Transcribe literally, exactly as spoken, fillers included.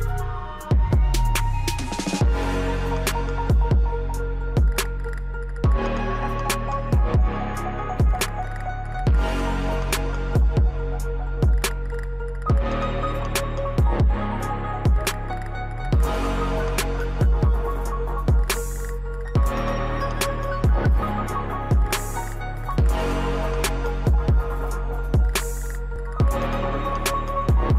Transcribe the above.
(no speech)